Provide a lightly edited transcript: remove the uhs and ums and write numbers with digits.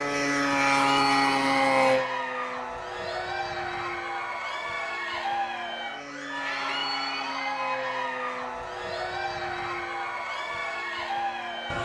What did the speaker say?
(no speech)